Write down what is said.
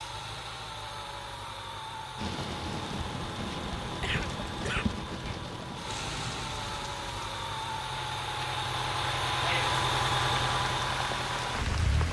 (no speech)